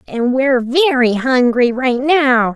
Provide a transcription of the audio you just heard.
and we're very hungry right now.